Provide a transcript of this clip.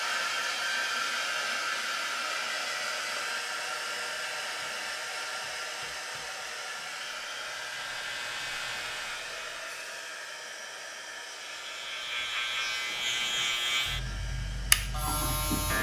(no speech)